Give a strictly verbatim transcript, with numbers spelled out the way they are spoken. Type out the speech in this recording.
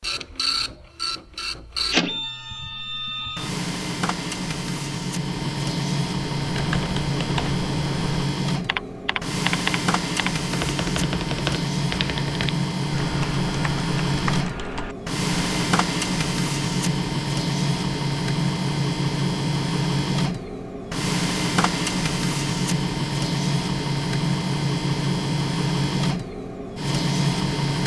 (no speech)